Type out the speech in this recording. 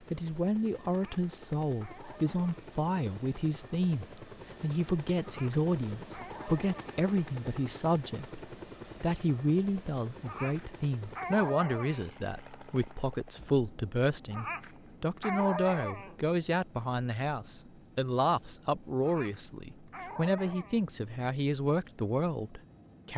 It is when the orator's soul is on fire with his theme, and he forgets his audience, forgets everything but his subject, that he really does the great thing. No wonder is it that, with pockets full to bursting, Dr. Nordau goes out behind the house and laughs uproariously whenever he thinks of how he has worked the world.